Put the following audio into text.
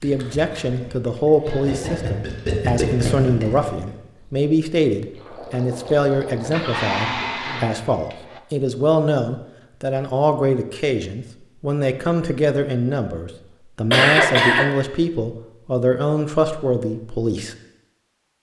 The objection to the whole police system as concerning the ruffian may be stated, and its failure exemplified, as follows. It is well known that on all great occasions, when they come together in numbers, the mass of the English people are their own trustworthy police.